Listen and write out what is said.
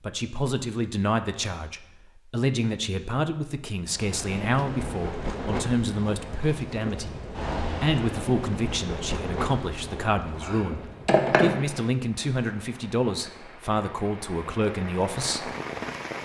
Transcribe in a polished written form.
but she positively denied the charge, alleging that she had parted with the king scarcely an hour before on terms of the most perfect amity, and with the full conviction that she had accomplished the cardinal's ruin. "Give Mr. Lincoln $250, Father called to a clerk in the office.